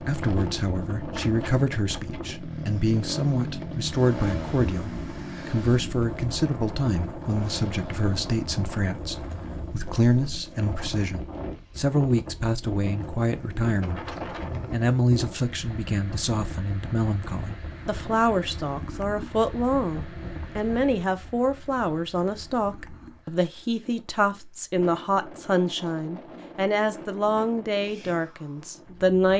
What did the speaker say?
Afterwards, however, she recovered her speech, and being somewhat restored by a cordial, conversed for a considerable time on the subject of her estates in France, with clearness and precision. Several weeks passed away in quiet retirement, and Emily's affliction began to soften into melancholy. The flower stalks are a foot long, and many have 4 flowers on a stalk, of the heathy tufts in the hot sunshine, and as the long day darkens, the night